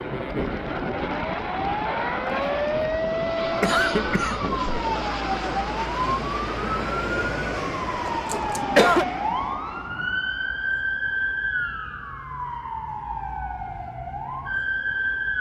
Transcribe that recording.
(no speech)